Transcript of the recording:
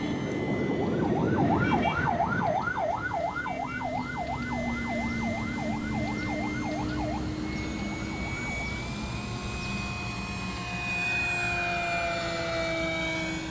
(no speech)